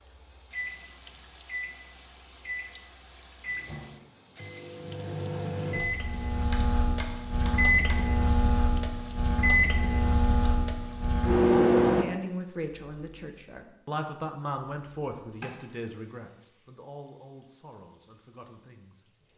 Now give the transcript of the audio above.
Standing with Rachel in the churchyard. The life of that man went forth with yesterday's regrets, and all old sorrows and forgotten things.